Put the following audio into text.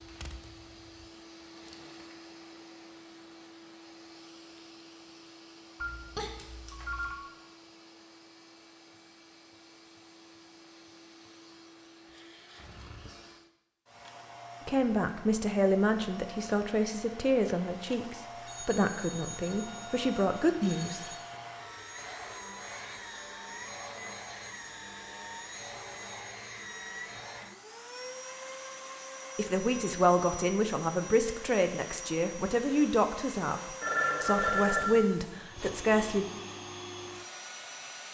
Came back, Mr. Hale imagined that he saw traces of tears on her cheeks, but that could not be, for she brought good news. If the wheat is well got in, we shall have a brisk trade next year, whatever you doctors have. Soft west wind that scarcely